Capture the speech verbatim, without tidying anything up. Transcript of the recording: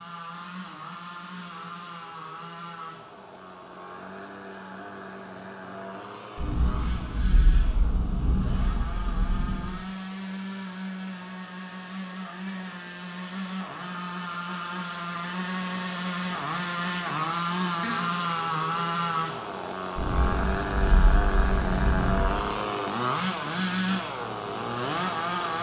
(no speech)